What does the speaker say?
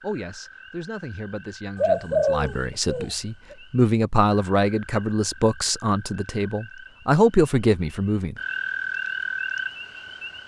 "Oh yes, there's nothing here but this young gentleman's library," said Lucy, moving a pile of ragged, coverless books onto the table. "I hope you'll forgive me for moving them."